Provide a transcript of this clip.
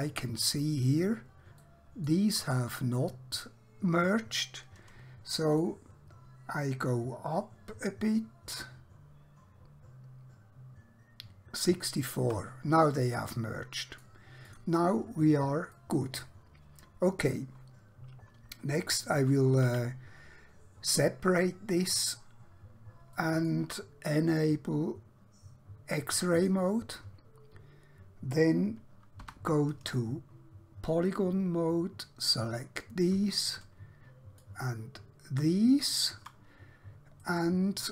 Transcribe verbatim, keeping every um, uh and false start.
I can see here, these have not merged, so I go up a bit, sixty-four, now they have merged. Now we are good. Okay, next I will uh, separate this and enable X-ray mode, then go to polygon mode, select these and these, and